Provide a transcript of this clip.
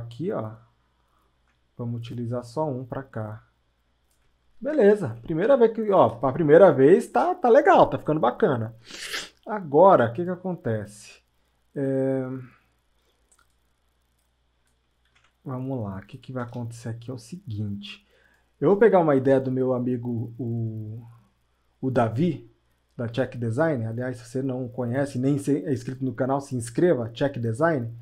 aqui, ó. Vamos utilizar só um para cá. Beleza. Primeira vez que, ó, a primeira vez tá legal, tá ficando bacana. Agora, o que acontece? Vamos lá, o que vai acontecer aqui é o seguinte. Eu vou pegar uma ideia do meu amigo, o Davi, da Check Design. Aliás, se você não conhece, nem é inscrito no canal, se inscreva, Check Design.